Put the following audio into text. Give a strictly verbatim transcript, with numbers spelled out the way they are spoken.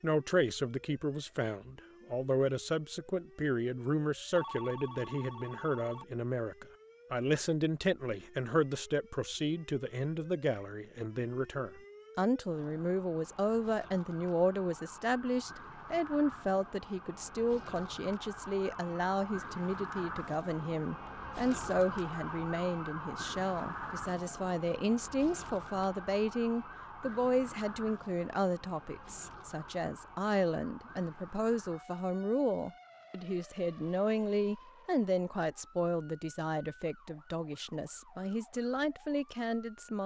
No trace of the keeper was found, although at a subsequent period rumors circulated that he had been heard of in America. I listened intently and heard the step proceed to the end of the gallery and then return. Until the removal was over and the new order was established, Edwin felt that he could still conscientiously allow his timidity to govern him, and so he had remained in his shell. To satisfy their instincts for father baiting, the boys had to include other topics, such as Ireland and the proposal for Home Rule. His head knowingly, and then quite spoiled the desired effect of doggishness by his delightfully candid smile.